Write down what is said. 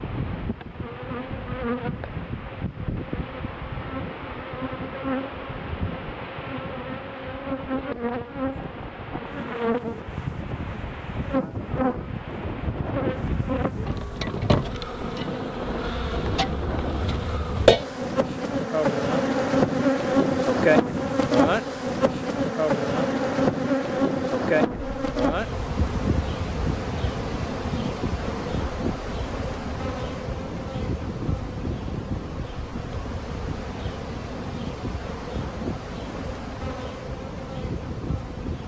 Okay. All right. Okay. All right.